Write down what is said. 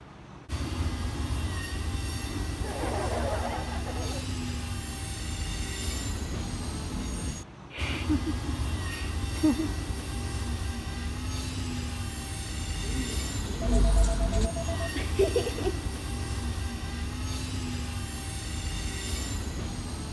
(no speech)